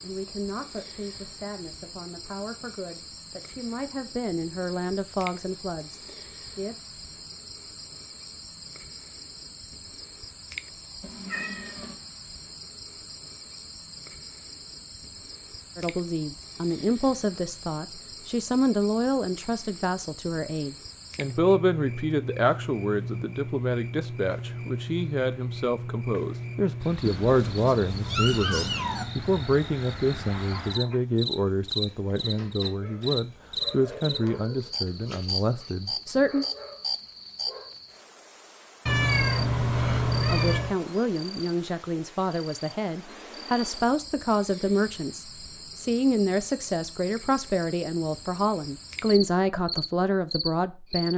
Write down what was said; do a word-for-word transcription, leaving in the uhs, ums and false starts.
and we cannot but think with sadness upon the power for good that she might have been in her land of fogs and floods, if veritable deeds. On the impulse of this thought, she summoned a loyal and trusted vassal to her aid. And Bilibin repeated the actual words of the diplomatic dispatch, which he had himself composed. There is plenty of large water in this neighborhood. Before breaking up the assembly, Cazembe gave orders to let the white man go where he would, to his country undisturbed and unmolested. Certain of which Count William, young Jacqueline's father, was the head, had espoused the cause of the merchants, seeing in their success greater prosperity and wealth for Holland. Jacqueline's eye caught the flutter of the broad banner